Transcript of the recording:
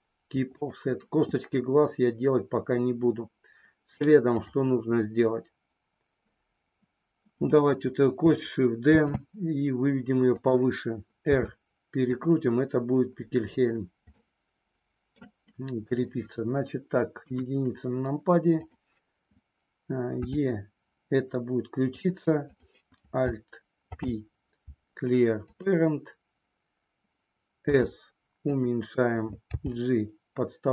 Keep offset. Косточки глаз я делать пока не буду. Следом что нужно сделать? Ну, давайте вот эту кость Shift-D и выведем ее повыше. R перекрутим, это будет Пикельхейм. Крепиться. Значит так, единица на нампаде. E это будет ключица. Alt P Clear Parent. S уменьшаем. G подставляем.